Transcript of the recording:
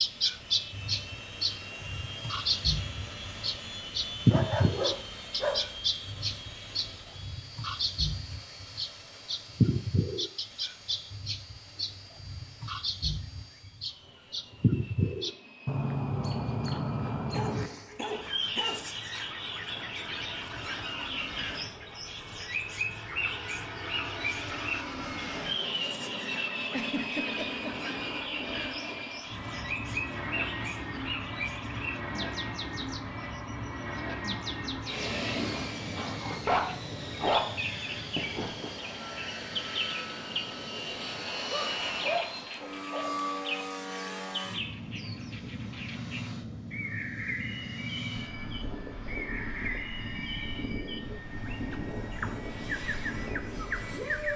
(no speech)